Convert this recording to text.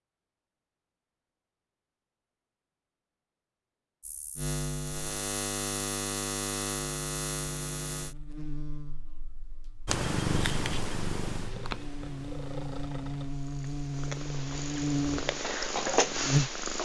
(no speech)